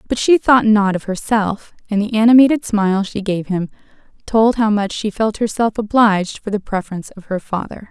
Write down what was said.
But she thought not of herself, and the animated smile she gave him told how much she felt herself obliged for the preference of her father.